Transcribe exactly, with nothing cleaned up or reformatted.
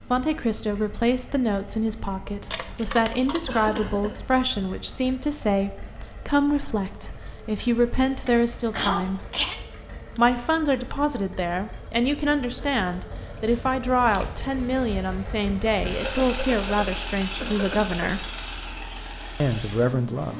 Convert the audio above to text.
Monte Cristo replaced the notes in his pocket with that indescribable expression which seemed to say, "Come, reflect; if you repent there is still time. My funds are deposited there, and you can understand that if I draw out ten million on the same day it will appear rather strange to the governor." Hands of reverend love.